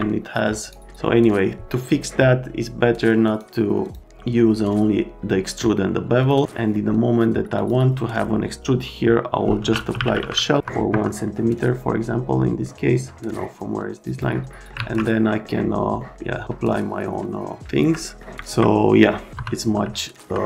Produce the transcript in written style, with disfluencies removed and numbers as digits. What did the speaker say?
and it has. So anyway, to fix that, it's better not to use only the extrude and the bevel, and in the moment that I want to have an extrude here, I will just apply a shell for 1 centimeter, for example, in this case. I don't know from where is this line, and then I can apply my own things. So yeah, it's much